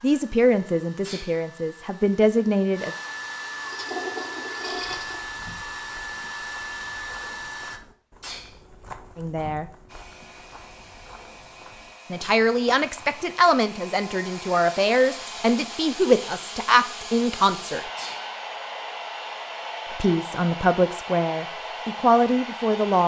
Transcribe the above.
These appearances and disappearances have been designated as there. An entirely unexpected element has entered into our affairs, and it behoveth us to act in concert. Peace on the public square, equality before the law.